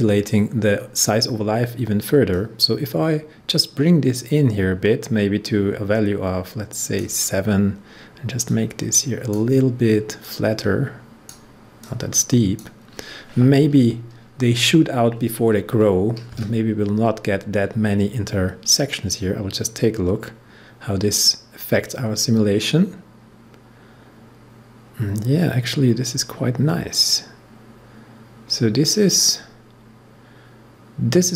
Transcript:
the size of life even further. So if I just bring this in here a bit, maybe to a value of, let's say 7, and just make this here a little bit flatter, not that steep, maybe they shoot out before they grow, and maybe we'll not get that many intersections here. I will just take a look how this affects our simulation. And yeah, actually this is quite nice. So this is